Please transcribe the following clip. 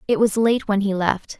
It was late when he left.